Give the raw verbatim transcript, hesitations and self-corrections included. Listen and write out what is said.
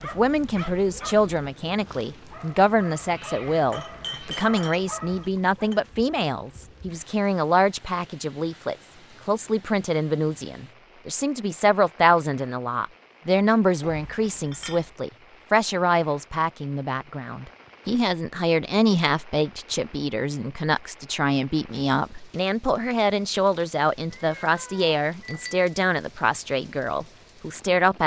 If women can produce children mechanically and govern the sex at will, the coming race need be nothing but females. He was carrying a large package of leaflets, closely printed in Venusian. There seemed to be several thousand in the lot. Their numbers were increasing swiftly, fresh arrivals packing the background. He hasn't hired any half-baked chip eaters and Canucks to try and beat me up. Nan put her head and shoulders out into the frosty air and stared down at the prostrate girl, who stared up at